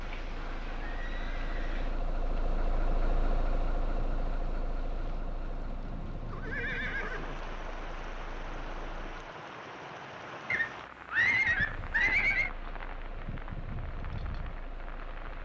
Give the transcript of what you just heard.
(no speech)